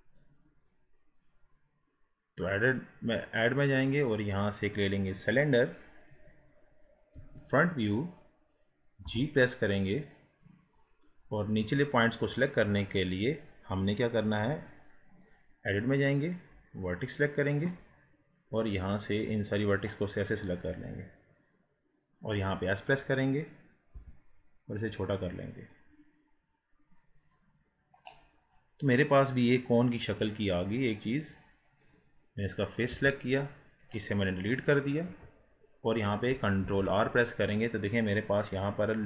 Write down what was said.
तो ऐड में जाएंगे और यहाँ से एक ले लेंगे सिलेंडर, फ्रंट व्यू, जी प्रेस करेंगे और निचले पॉइंट्स को सिलेक्ट करने के लिए हमने क्या करना है, एडिट में जाएंगे, वर्टेक्स सिलेक्ट करेंगे और यहाँ से इन सारी वर्टेक्स को ऐसे सिलेक्ट कर लेंगे और यहाँ पे एस प्रेस करेंगे और इसे छोटा कर लेंगे। तो मेरे पास भी एक कोन की शक्ल की आ गई एक चीज़। मैंने इसका फेस सेलेक्ट किया, इसे मैंने डिलीट कर दिया और यहाँ पे Ctrl R प्रेस करेंगे तो देखें मेरे पास यहाँ पर